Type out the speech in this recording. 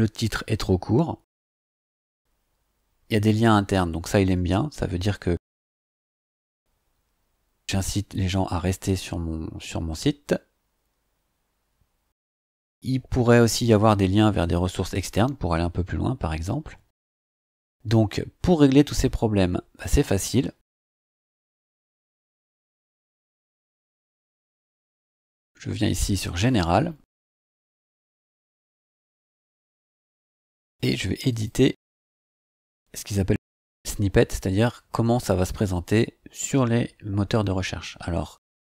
le titre est trop court. Il y a des liens internes, donc ça il aime bien, ça veut dire que j'incite les gens à rester sur mon site. Il pourrait aussi y avoir des liens vers des ressources externes pour aller un peu plus loin par exemple. Donc pour régler tous ces problèmes, c'est facile. Je viens ici sur Général. Et je vais éditer ce qu'ils appellent snippet, c'est-à-dire comment ça va se présenter sur les moteurs de recherche. Alors,